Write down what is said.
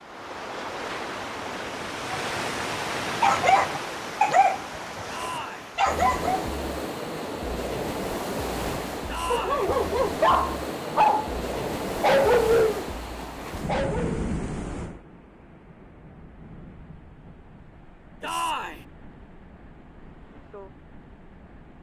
Die!